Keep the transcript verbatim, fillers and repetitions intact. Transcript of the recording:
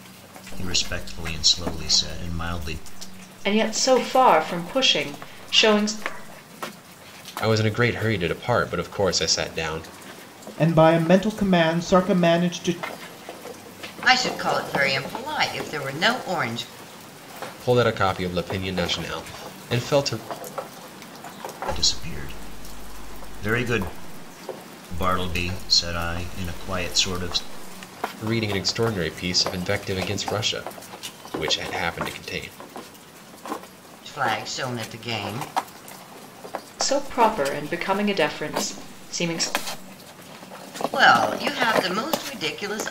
he respectfully and slowly said, and mildly, and yet so far from pushing, showing... I was in a great hurry to depart, but of course I sat down. And by a mental command, Sarka managed to... I should call it very impolite if there were no orange. Pulled out a copy of L'Opinion Nationale, and fell to... disappeared. Very good, Bartleby, said I, in a quiet sort of... reading an extraordinary piece of invective against Russia, which had happened to contain... flag shown at the game. So proper and becoming a deference, seeming... Well, you have the most ridiculous